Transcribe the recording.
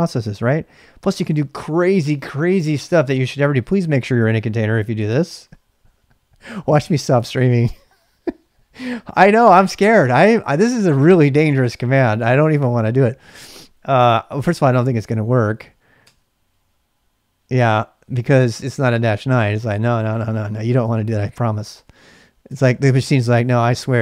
processes, right? Plus you can do crazy stuff that you should never do. Please make sure you're in a container if you do this. Watch me stop streaming. I know, I'm scared. This is a really dangerous command. I don't even want to do it. First of all, I don't think it's going to work. Yeah, because it's not a -9. It's like, no, you don't want to do that, I promise. It's like the machine's like, no, I swear.